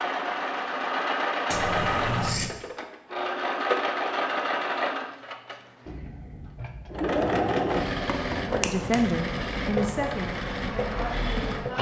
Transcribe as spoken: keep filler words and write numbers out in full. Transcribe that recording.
The defender in the second.